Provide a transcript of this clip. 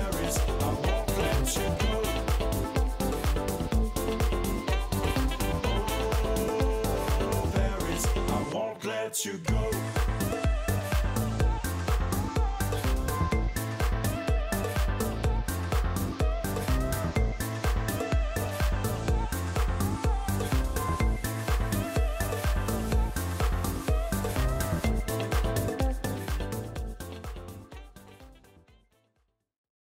let you go.